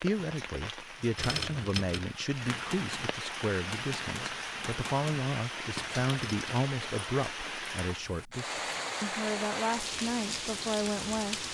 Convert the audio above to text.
Theoretically, the attraction of a magnet should decrease with the square of the distance, but the falling off is found to be almost abrupt at a short distance. I heard that last night before I went west.